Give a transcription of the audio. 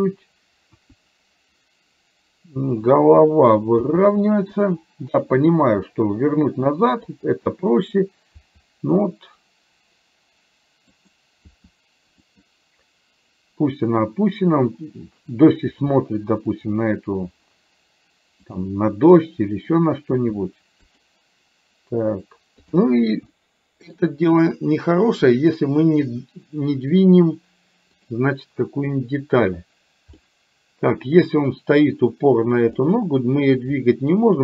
Голова выравнивается. Я понимаю, что вернуть назад это проще. Ну вот. Пусть она опущена. Дождь смотрит, допустим, на эту, там, на дождь или еще на что-нибудь. Так. Ну и это дело нехорошее, если мы не двинем, значит, какую-нибудь деталь. Так, если он стоит упор на эту ногу, мы ее двигать не можем.